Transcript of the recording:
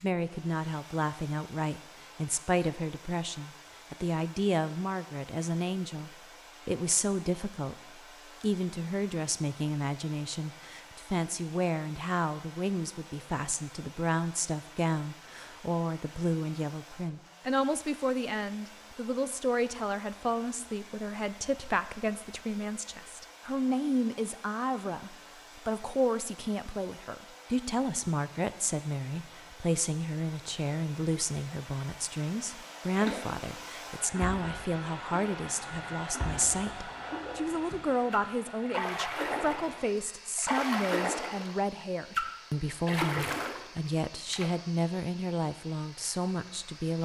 Mary could not help laughing outright, in spite of her depression, at the idea of Margaret as an angel. It was so difficult, even to her dressmaking imagination, to fancy where and how the wings would be fastened to the brown stuff gown, or the blue and yellow print. And almost before the end, the little storyteller had fallen asleep with her head tipped back against the Tree Man's chest. Her name is Ivra, but of course you can't play with her. Do tell us, Margaret, said Mary, placing her in a chair and loosening her bonnet strings. Grandfather, it's now I feel how hard it is to have lost my sight. She was a little girl about his own age, freckled-faced, snub-nosed, and red-haired. Before him, and yet she had never in her life longed so much to be alone.